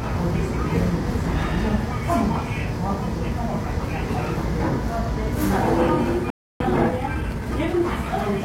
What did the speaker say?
(no speech)